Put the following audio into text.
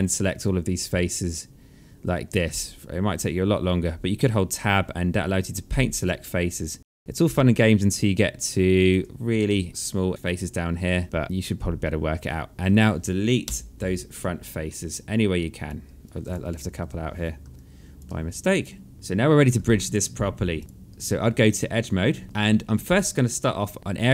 and select all of these faces like this. It might take you a lot longer, but you could hold tab and that allows you to paint select faces. It's all fun and games until you get to really small faces down here, but you should probably better work it out. And now delete those front faces any way you can. I left a couple out here by mistake. So now we're ready to bridge this properly. So I'd go to edge mode, and I'm first going to start off on area